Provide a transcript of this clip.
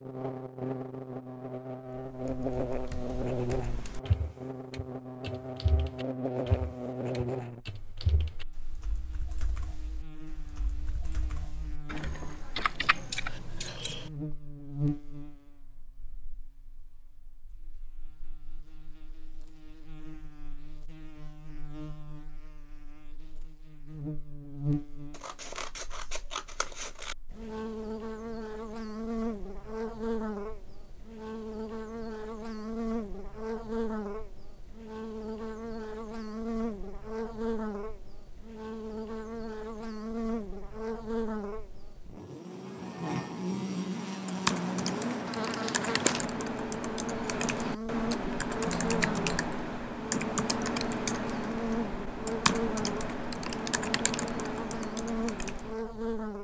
(no speech)